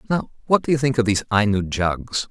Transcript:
Now, what do you think of these Ainu jugs?